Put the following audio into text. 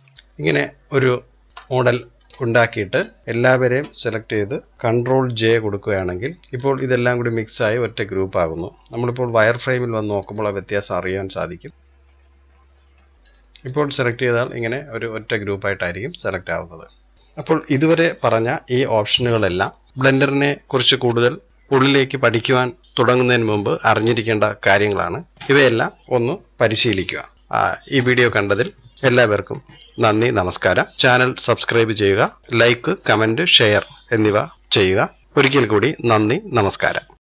ഇങ്ങനെ ഒരു മോഡൽ ഉണ്ടാക്കിയിട്ട് എല്ലാവരെയും സെലക്ട് ചെയ്ത് Ctrl+J കൊടുക്കുകയാണെങ്കിൽ ഇപ്പോൾ ഇതെല്ലാം കൂടി മിക്സ് ആയി ഒറ്റ ഗ്രൂപ്പ് ആകുന്നു. നമ്മളിപ്പോൾ വയർ ഫ്രെയിമിൽ വന്ന് നോക്കുമ്പോൾ ആ വ്യത്യാസം അറിയാൻ സാധിക്കും. ഇപ്പോൾ സെലക്ട് ചെയ്താൽ ഇങ്ങനെ ഒരു ഒറ്റ ഗ്രൂപ്പായിട്ടായിരിക്കും സെലക്ട് ആവുന്നത്. അപ്പോൾ ഇതുവരെ പറഞ്ഞ ഈ ഓപ്ഷനുകളെല്ലാം ബ്ലെൻഡറിനെ കുറിച്ച് കൂടുതൽ ഉള്ളിലേക്ക് പഠിക്കുവാൻ തുടങ്ങുന്നതിന് മുമ്പ് അറിഞ്ഞിരിക്കേണ്ട കാര്യങ്ങളാണ്. ഇവയെല്ലാം ഒന്ന് പരിശീലിക്കുക. ഈ വീഡിയോ കണ്ടതിൽ എല്ലാവർക്കും നന്ദി, നമസ്കാരം. ചാനൽ സബ്സ്ക്രൈബ് ചെയ്യുക, ലൈക്ക്, കമന്റ്, ഷെയർ എന്നിവ ചെയ്യുക. ഒരിക്കൽ കൂടി നന്ദി, നമസ്കാരം.